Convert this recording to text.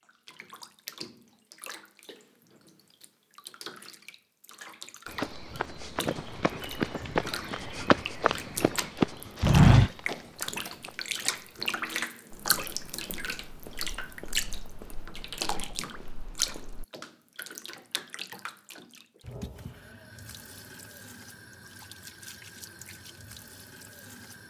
(no speech)